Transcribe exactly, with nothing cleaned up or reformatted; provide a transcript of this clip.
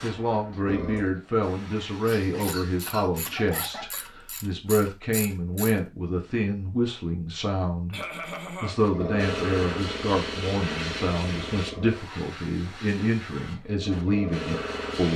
His long gray beard fell in disarray over his hollow chest, and his breath came and went with a thin, whistling sound, as though the damp air of this dark morning found as much difficulty in entering as in leaving it.